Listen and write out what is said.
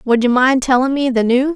Would you mind telling me the news?